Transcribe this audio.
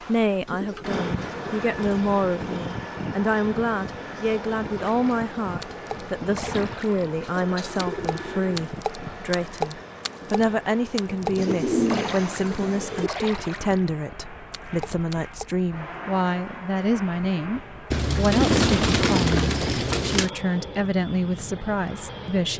Nay, I have done, you get no more of me, and I am glad, yea glad with all my heart, that thus so clearly I myself am free. Drayton. For never anything can be amiss when simpleness and duty tender it. Midsummer Night's Dream. Why, that is my name. What else should you call me? She returned, evidently with surprise.